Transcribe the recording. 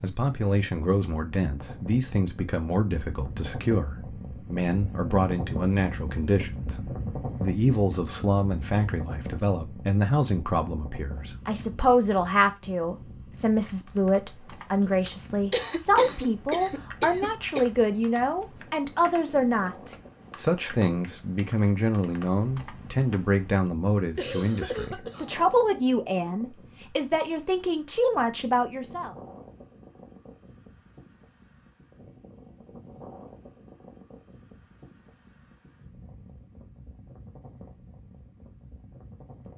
As population grows more dense, these things become more difficult to secure. Men are brought into unnatural conditions. The evils of slum and factory life develop, and the housing problem appears. I suppose it'll have to, said Mrs. Blewett ungraciously. Some people are naturally good, you know, and others are not. Such things, becoming generally known, tend to break down the motives to industry. The trouble with you, Anne, is that you're thinking too much about yourself.